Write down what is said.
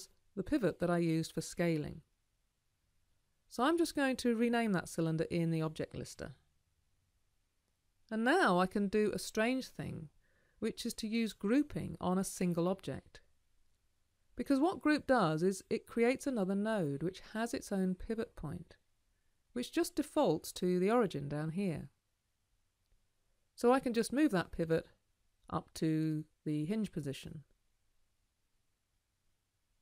the pivot that I used for scaling. So I'm just going to rename that cylinder in the object lister. And now I can do a strange thing, which is to use grouping on a single object. Because what group does is it creates another node which has its own pivot point, which just defaults to the origin down here. So I can just move that pivot up to the hinge position.